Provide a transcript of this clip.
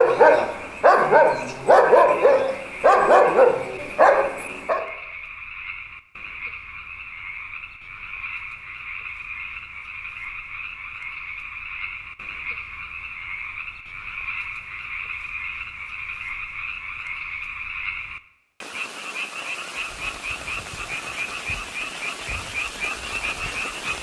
(no speech)